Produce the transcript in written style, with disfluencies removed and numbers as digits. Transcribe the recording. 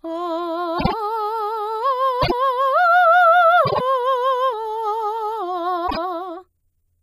(no speech)